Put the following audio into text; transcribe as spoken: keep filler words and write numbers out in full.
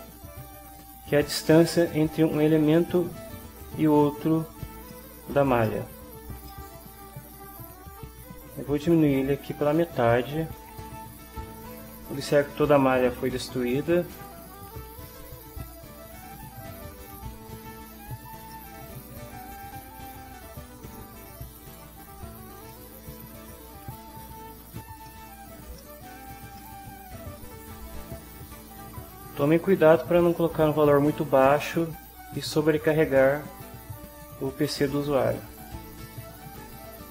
que é a distância entre um elemento e outro da malha. Eu vou diminuir ele aqui pela metade. Observe que toda a malha foi destruída. Tomem cuidado para não colocar um valor muito baixo e sobrecarregar o P C do usuário.